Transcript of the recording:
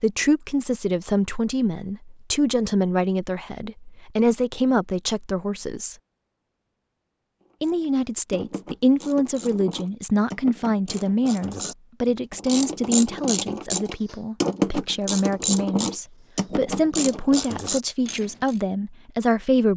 The troop consisted of some 20 men, 2 gentlemen riding at their head, and as they came up they checked their horses. In the United States, the influence of religion is not confined to the manners, but it extends to the intelligence of the people. Picture of American manners, but simply to point out such features of them as are favored